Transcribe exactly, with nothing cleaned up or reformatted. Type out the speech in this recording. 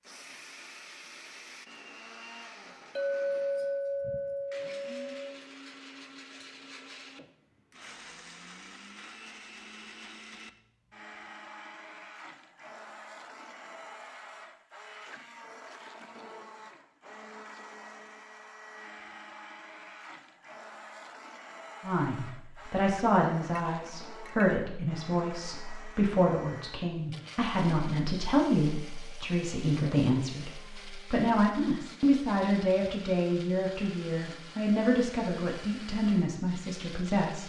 Fine, but I saw it in his eyes, heard it in his voice, before the words came. I had not meant to tell you, Teresa eagerly answered. But now I must. Beside her day after day, year after year, I had never discovered what deep tenderness my sister possessed.